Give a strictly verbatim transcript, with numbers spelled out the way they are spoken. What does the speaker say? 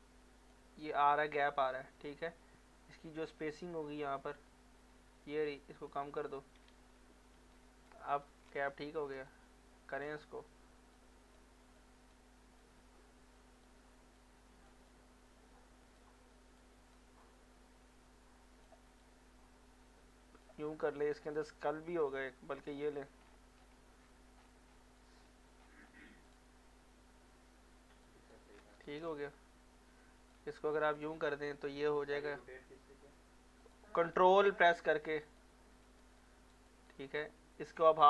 ये आ रहा है, गैप आ रहा है, ठीक है। इसकी जो स्पेसिंग होगी यहाँ पर, ये रही, इसको कम कर दो। अब गैप ठीक हो गया, करें इसको, यूं कर ले। इसके अंदर स्कल भी होगा एक, बल्कि ये ले, ठीक हो गया। इसको अगर आप यूं कर दें तो ये हो जाएगा, कंट्रोल प्रेस करके, ठीक है। इसको अब